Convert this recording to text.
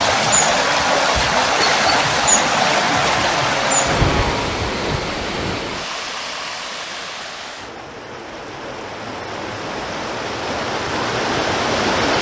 (no speech)